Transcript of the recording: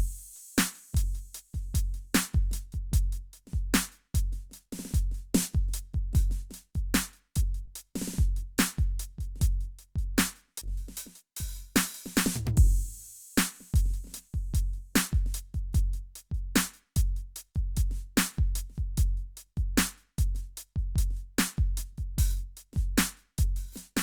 (no speech)